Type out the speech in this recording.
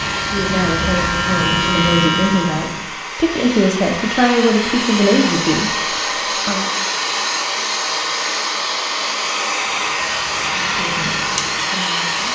You know, noisy drinking guy, took it into his head to try what a piece of an egg would do.